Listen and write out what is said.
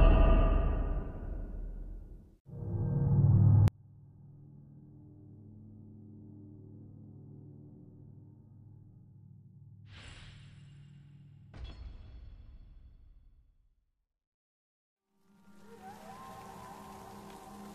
(no speech)